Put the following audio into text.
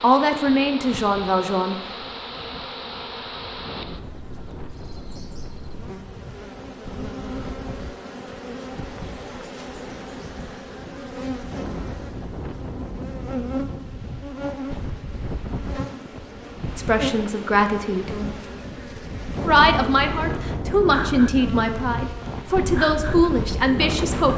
All that remained to Jean Valjean. Expressions of gratitude. Pride of my heart, too much indeed my pride, for to those foolish, ambitious hopes